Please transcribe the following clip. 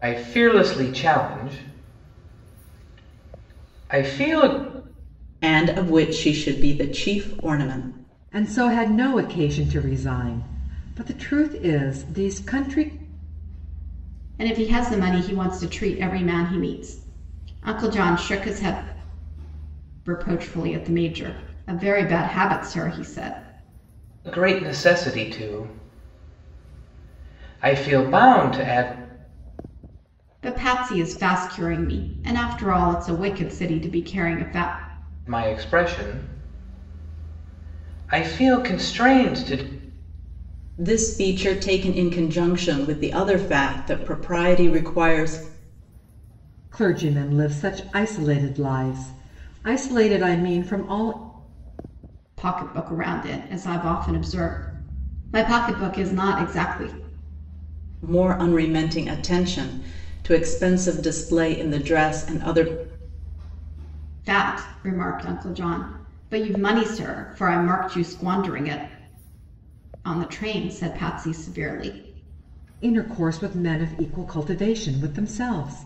I fearlessly challenge. I feel, and of which she should be the chief ornament, and so had no occasion to resign. But the truth is, these country... And if he has the money, he wants to treat every man he meets. Uncle John shook his head reproachfully at the Major. A very bad habit, sir, he said. A great necessity to. I feel bound to add... But Patsy is fast curing me, and after all, it's a wicked city to be carrying a fat... My expression. I feel constrained to... This feature taken in conjunction with the other fact that propriety requires... Clergymen live such isolated lives. Isolated, I mean, from all... Pocketbook around it, as I've often observed. My pocketbook is not exactly... More unrelenting attention to expensive display in the dress and other... That, remarked Uncle John. But you've money, sir, for I marked you squandering it. On the train, said Patsy severely. Intercourse with men of equal cultivation with themselves.